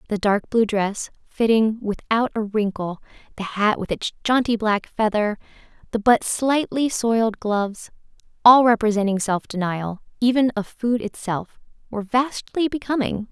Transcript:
The dark blue dress, fitting without a wrinkle, the hat with its jaunty black feather, the but slightly soiled gloves, all representing self-denial, even of food itself, were vastly becoming.